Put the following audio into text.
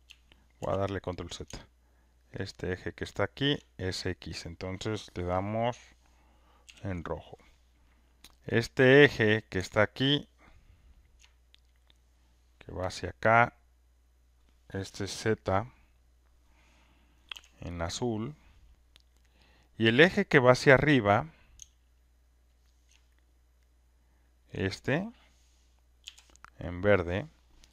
Voy a darle control Z. Este eje que está aquí es X, entonces le damos en rojo. Este eje que está aquí, que va hacia acá, este es Z en azul. Y el eje que va hacia arriba, este en verde,